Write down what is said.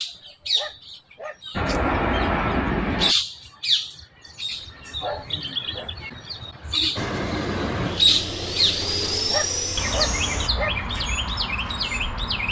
(no speech)